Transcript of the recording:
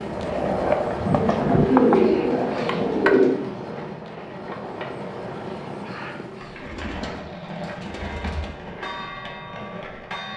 (no speech)